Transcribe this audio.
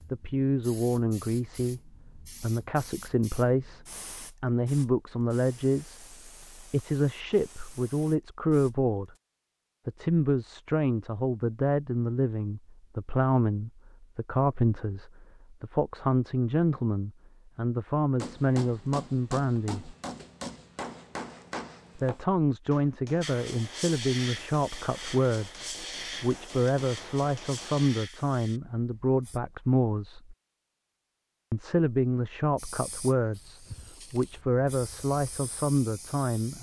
The pews are worn and greasy, and the cassocks in place, and the hymn books on the ledges. It is a ship with all its crew aboard. The timbers strain to hold the dead and the living, the ploughmen, the carpenters, the fox-hunting gentlemen, and the farmers smelling of mud and brandy. Their tongues join together in syllabing the sharp-cut words, which forever slice asunder time and the broad-backed moors. In syllabing the sharp-cut words, which forever slice asunder time